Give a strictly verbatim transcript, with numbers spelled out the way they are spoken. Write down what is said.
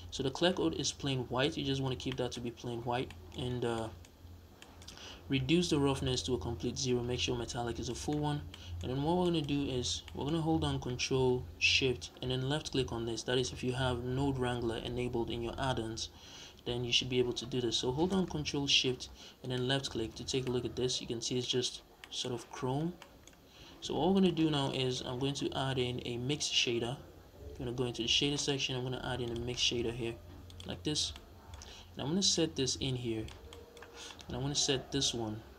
So the clear code is plain white. You just want to keep that to be plain white, and uh, reduce the roughness to a complete zero. Make sure metallic is a full one. And then what we're going to do is we're going to hold down Control Shift and then left click on this. That is, if you have Node Wrangler enabled in your add-ons, then you should be able to do this. So hold down Control Shift and then left click to take a look at this. You can see it's just sort of chrome. So what we're going to do now is I'm going to add in a mix shader. I'm going to go into the shader section. I'm going to add in a mix shader here like this, and I'm going to set this in here, and I'm going to set this one